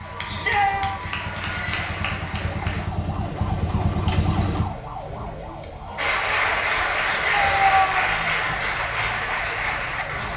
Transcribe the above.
Chef!